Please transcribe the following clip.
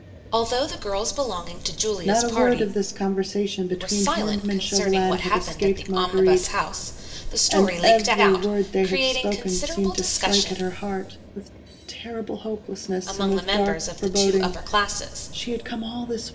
Although the girls belonging to Julia's party word of this conversation between were silent concerning what happened at the omnibus house, the story leaked out, creating considerable discussion at her heart with terrible hopelessness among the members of the two upper classes. She had come all this